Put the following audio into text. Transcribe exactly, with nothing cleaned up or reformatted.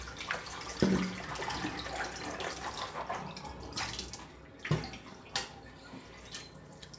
(no speech)